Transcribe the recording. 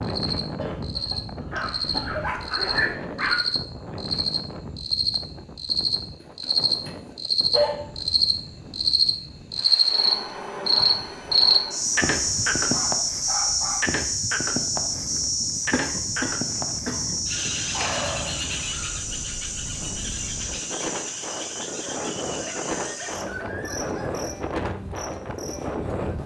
(no speech)